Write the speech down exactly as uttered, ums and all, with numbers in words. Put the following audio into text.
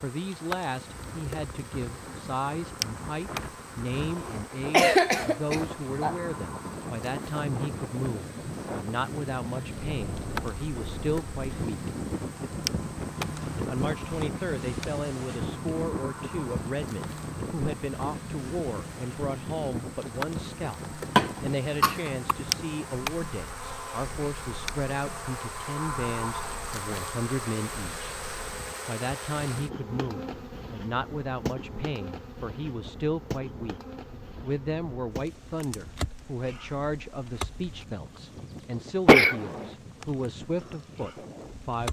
For these last, he had to give size and height, name and age of those who were to wear them. By that time he could move, but not without much pain, for he was still quite weak. On March twenty-third, they fell in with a score or two of Redmen, who had been off to war and brought home but one scalp, and they had a chance to see a war dance. Our force was spread out into ten bands of one hundred men each. By that time he could move, but not without much pain, for he was still quite weak. With them were White Thunder, who had charge of the speech belts, and Silver Heels, who was swift of foot, five